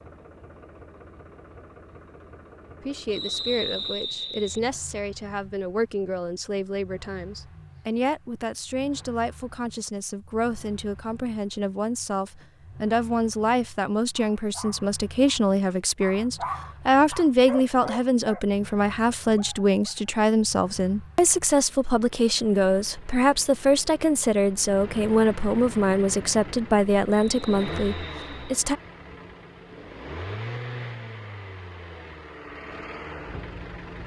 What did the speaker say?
Appreciate the spirit of which it is necessary to have been a working girl in slave labor times. And yet, with that strange, delightful consciousness of growth into a comprehension of oneself and of one's life that most young persons must occasionally have experienced, I often vaguely felt heavens opening for my half-fledged wings to try themselves in. As successful publication goes, perhaps the first I considered so came when a poem of mine was accepted by the Atlantic Monthly. It's time.